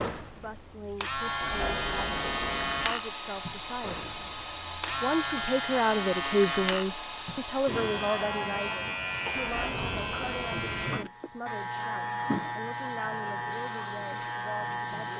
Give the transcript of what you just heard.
This bustling, calls itself society. One should take her out of it occasionally. His Tulliver was already rising. He alarmed me by starting up with a smothered shout, and looking down in a bewildered way at the walls of the bedroom.